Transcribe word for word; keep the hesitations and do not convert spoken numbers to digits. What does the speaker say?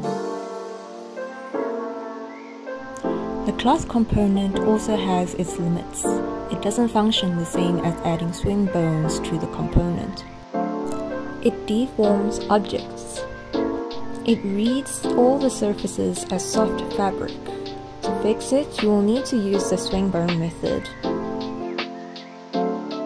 The cloth component also has its limits. It doesn't function the same as adding swing bones to the component. It deforms objects. It reads all the surfaces as soft fabric. To fix it, you will need to use the swing bone method.